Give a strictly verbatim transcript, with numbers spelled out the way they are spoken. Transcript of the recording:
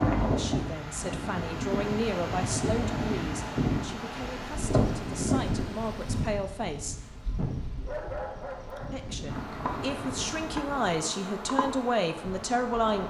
"Hush, then," said Fanny, drawing nearer by slow degrees, and she became accustomed to the sight of Margaret's pale face. Picture, if with shrinking eyes she had turned away from the terrible